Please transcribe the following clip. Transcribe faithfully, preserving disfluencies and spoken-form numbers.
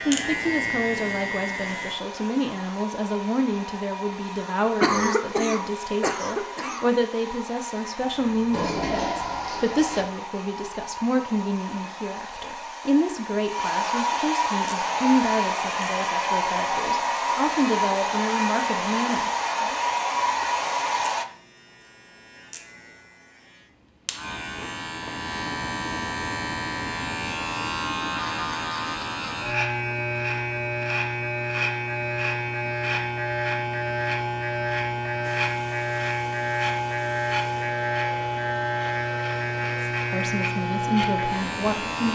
Conspicuous colors are likewise beneficial to many animals as a warning to their would-be devourers that they are distasteful, or that they possess some special means of defense, but this subject will be discussed more conveniently hereafter. In this great class we first meet with unguarded secondary sexual characters, often developed in a remarkable manner. Smith minutes into a pan of water.